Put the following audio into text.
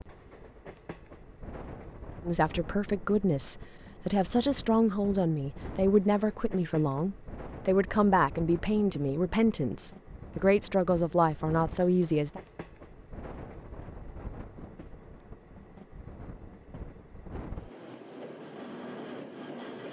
After perfect goodness that have such a strong hold on me, they would never quit me for long. They would come back and be pain to me, repentance. The great struggles of life are not so easy as that.